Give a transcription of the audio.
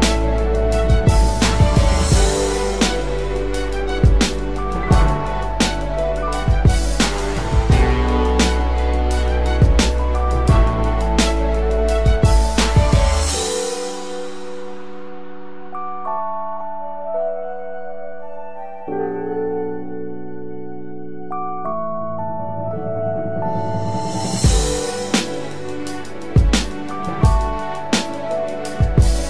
(no speech)